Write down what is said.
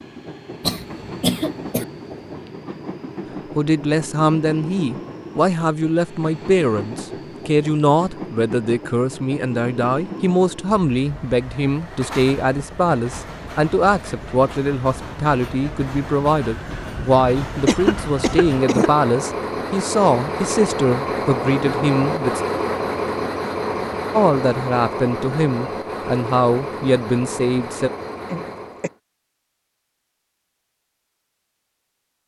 Who did less harm than he? Why have you left my parents? Care you not whether they curse me and I die? He most humbly begged him to stay at his palace and to accept what little hospitality could be provided. While the prince was staying at the palace, he saw his sister, who greeted him with all that had happened to him and how he had been saved